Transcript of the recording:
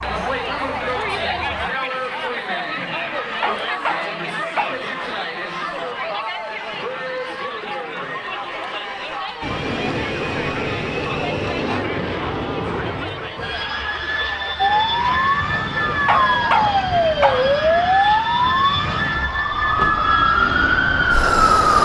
(no speech)